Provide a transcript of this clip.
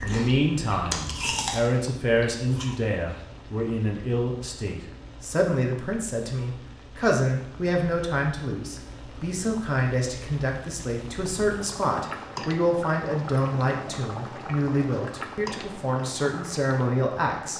In the meantime, Herod's affairs in Judea were in an ill state. Suddenly the prince said to me, "Cousin, we have no time to lose. Be so kind as to conduct the slave to a certain spot where you will find a dome-like tomb, newly built, here to perform certain ceremonial acts